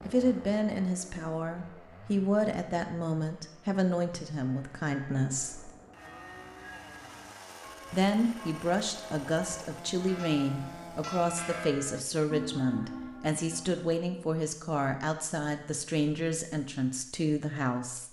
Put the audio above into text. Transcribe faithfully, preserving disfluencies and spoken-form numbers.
If it had been in his power, he would at that moment have anointed him with kindness. Then he brushed a gust of chilly rain across the face of Sir Richmond as he stood waiting for his car outside the stranger's entrance to the house.